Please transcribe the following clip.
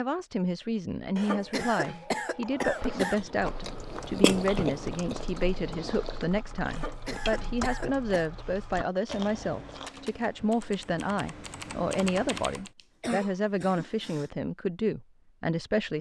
I've asked him his reason, and he has replied, he did but pick the best out, to be in readiness against he baited his hook the next time. But he has been observed, both by others and myself, to catch more fish than I, or any other body, that has ever gone a-fishing with him, could do, and especially